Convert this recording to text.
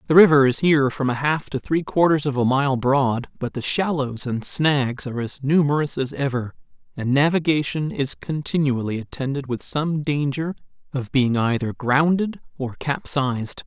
The river is here from 1/2 to 3/4 of a mile broad, but the shallows and snags are as numerous as ever, and navigation is continually attended with some danger of being either grounded or capsized.